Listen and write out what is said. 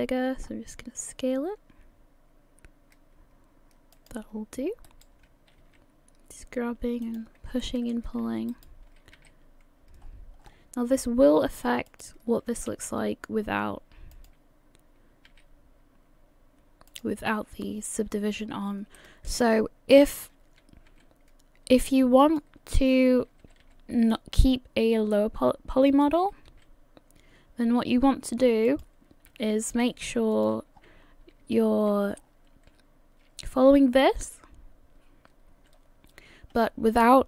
bigger, so I'm just going to scale it. That'll do. Just grabbing and pushing and pulling. Now this will affect what this looks like without the subdivision on. So if you want to not keep a lower poly model, then what you want to do is make sure you're following this, but without